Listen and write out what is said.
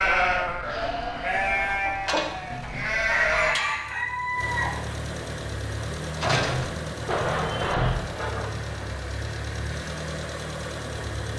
(no speech)